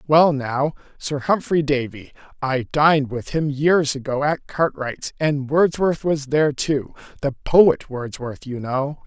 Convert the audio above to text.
Well now, Sir Humphrey Davy, I dined with him years ago at Cartwright's, and Wordsworth was there too, the poet Wordsworth, you know.